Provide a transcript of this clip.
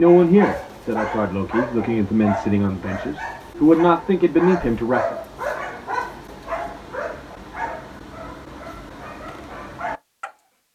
No one here, said Utgard Loki, looking at the men sitting on the benches, who would not think it beneath him to wrestle.